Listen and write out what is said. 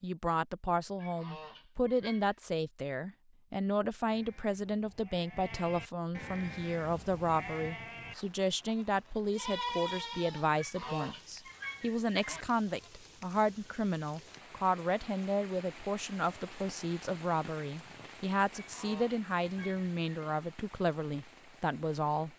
You brought the parcel home, put it in that safe there, and notifying the president of the bank by telephone from here of the robbery, suggesting that police headquarters be advised at once. He was an ex-convict, a hardened criminal, caught red-handed with a portion of the proceeds of robbery. He had succeeded in hiding the remainder of it too cleverly. That was all.